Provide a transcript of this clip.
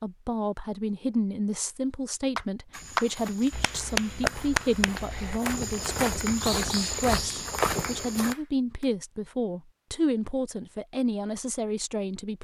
A barb had been hidden in this simple statement, which had reached some deeply hidden but vulnerable spot in Brotherson's breast, which had never been pierced before, too important for any unnecessary strain to be